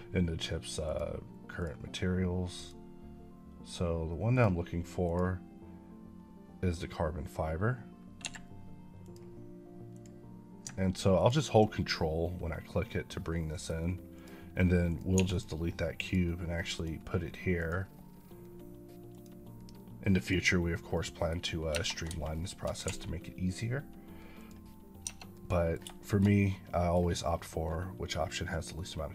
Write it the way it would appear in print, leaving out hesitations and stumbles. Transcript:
in the chip's current materials. So the one that I'm looking for is the carbon fiber. And so I'll just hold control when I click it to bring this in, and then we'll just delete that cube and actually put it here. In the future, we of course plan to streamline this process to make it easier. But for me, I always opt for which option has the least amount